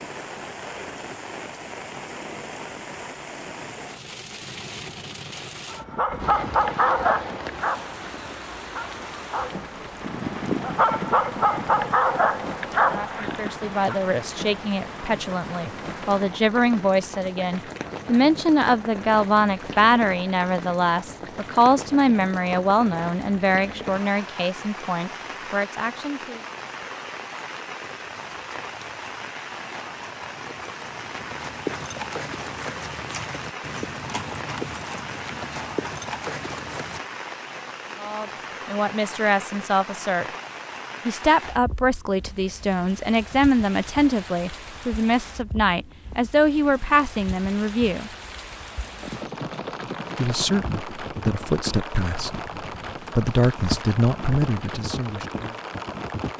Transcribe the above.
Grabbed her fiercely by the wrist, shaking it petulantly, while the gibbering voice said again, "The mention of the galvanic battery, nevertheless, recalls to my memory a well-known and very extraordinary case in point where its action proved..." And what Mr. S. himself assert. He stepped up briskly to these stones, and examined them attentively through the mists of night, as though he were passing them in review. He was certain that a footstep passed, but the darkness did not permit him to distinguish clearly.